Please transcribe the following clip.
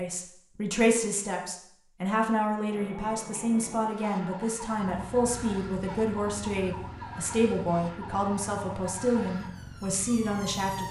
retraced his steps, and half an hour later he passed the same spot again, but this time at full speed with a good horse to aid. A stable boy, who called himself a postilion, was seated on the shaft of